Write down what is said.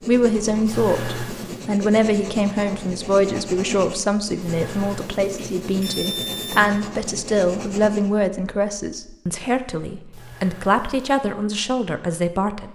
We were his only thought, and whenever he came home from his voyages we were sure of some souvenir from all the places he had been to, and, better still, of loving words and caresses. And heartily, and clapped each other on the shoulder as they parted.